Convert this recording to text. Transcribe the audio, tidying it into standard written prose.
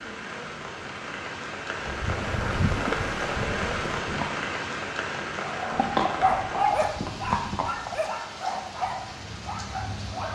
(no speech)